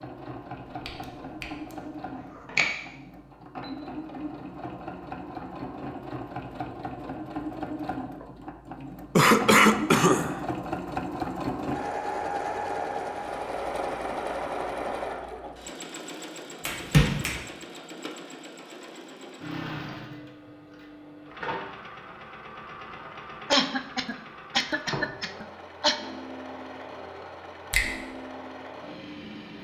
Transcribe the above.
(no speech)